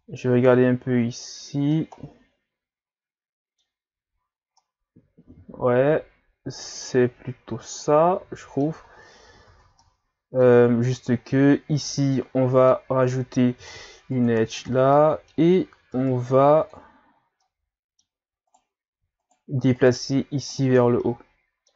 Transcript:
Je vais regarder un peu ici. Ouais, c'est plutôt ça, je trouve. Juste que ici, on va rajouter une edge là et on va déplacer ici vers le haut.